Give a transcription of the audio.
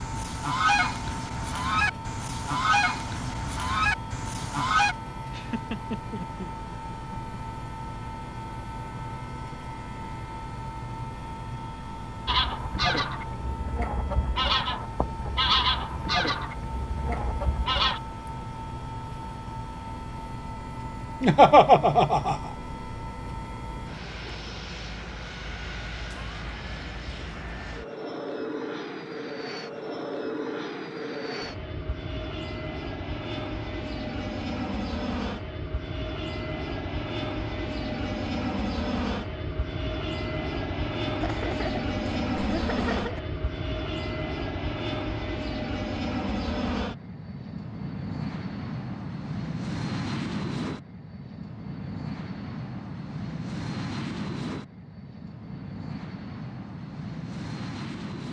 (no speech)